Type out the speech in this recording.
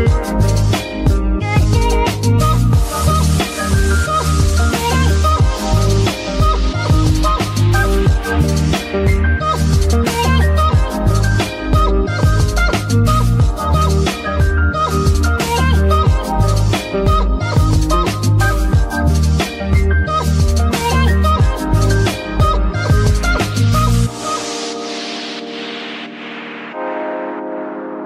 (no speech)